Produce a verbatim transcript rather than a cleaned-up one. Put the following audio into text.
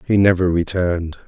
He never returned.